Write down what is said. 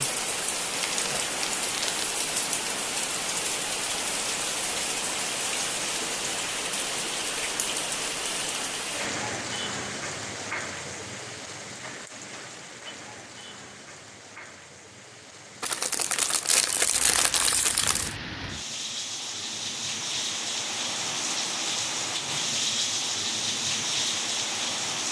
(no speech)